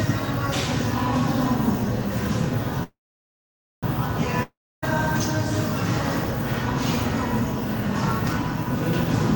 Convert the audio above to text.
(no speech)